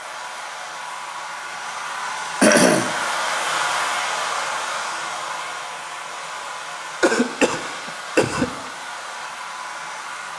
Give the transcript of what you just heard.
(no speech)